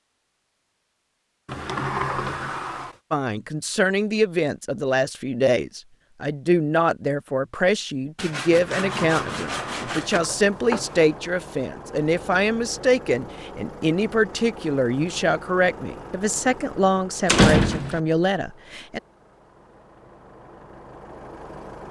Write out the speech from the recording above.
Fine. Concerning the events of the last few days, I do not therefore press you to give an account of them, but shall simply state your offense, and if I am mistaken in any particular, you shall correct me. Of a second long separation from Yoletta,